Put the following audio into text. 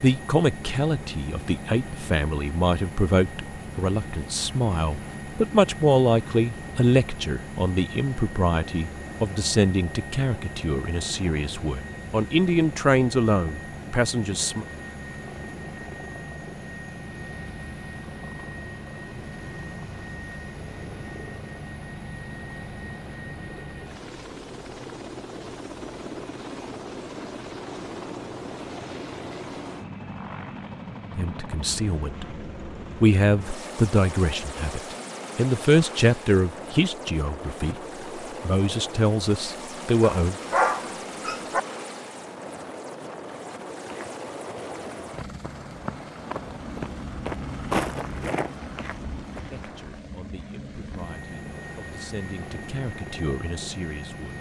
The comicality of the ape family might have provoked a reluctant smile, but much more likely a lecture on the impropriety of descending to caricature in a serious way. On Indian trains alone, passengers and concealment. We have the digression habit. In the first chapter of his geography, Moses tells us there were only lecture on the impropriety of descending to caricature in a serious way.